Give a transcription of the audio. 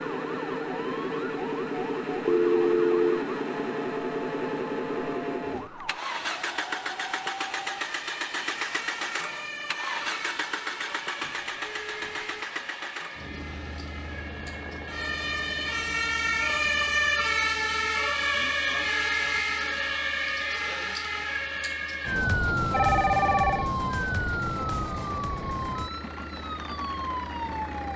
(no speech)